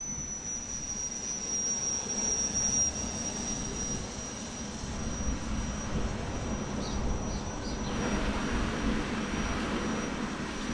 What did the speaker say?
(no speech)